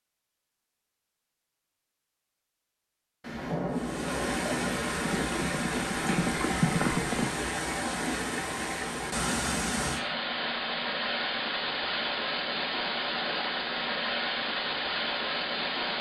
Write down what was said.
(no speech)